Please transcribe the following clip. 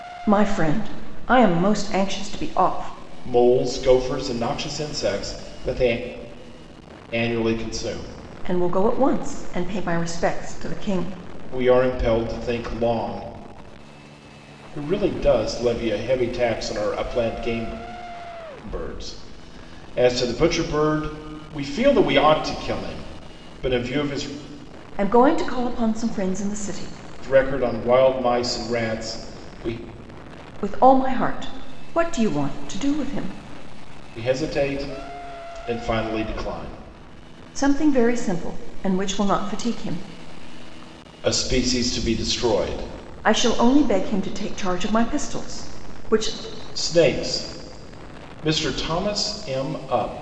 My friend, I am most anxious to be off. Moles, gophers, and noxious insects that they annually consume. And will go at once and pay my respects to the king. We are impelled to think long. Who really does levy a heavy tax on our upland game birds. As to the butcher bird, we feel that we ought to kill him, but in view of his... I'm going to call upon some friends in the city. Record on wild mice and rats, With all my heart. What do you want to do with him? We hesitate and finally decline. Something very simple, and which will not fatigue him. A species to be destroyed. I shall only beg him to take charge of my pistols, which... Snakes. Mr. Thomas M. Up